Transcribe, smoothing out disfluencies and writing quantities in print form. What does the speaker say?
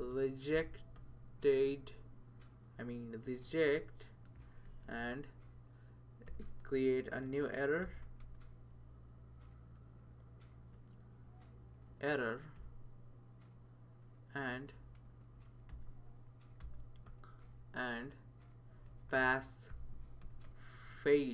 reject and create a new error and pass failed